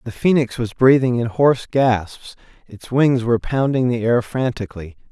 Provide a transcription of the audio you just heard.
The Phoenix was breathing in hoarse gasps. Its wings were pounding the air frantically.